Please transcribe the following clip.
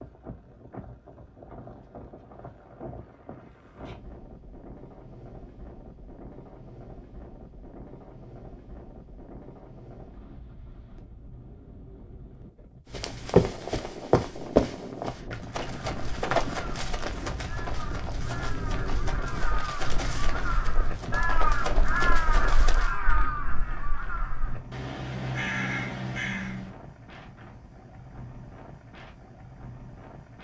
(no speech)